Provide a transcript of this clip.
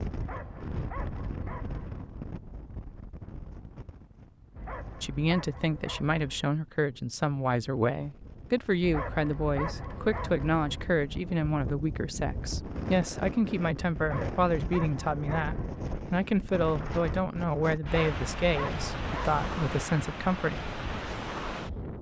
She began to think that she might have shown her courage in some wiser way. "Good for you," cried the boys, quick to acknowledge courage even in one of the weaker sex. "Yes, I can keep my temper. Father's beating taught me that. And I can fiddle, though I don't know where the Bay of Biscay is," he thought, with a sense of comfort.